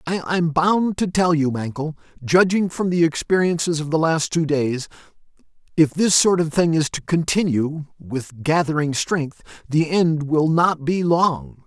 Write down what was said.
I'm bound to tell you, Mankell, judging from the experiences of the last 2 days, if this sort of thing is to continue with gathering strength, the end will not be long.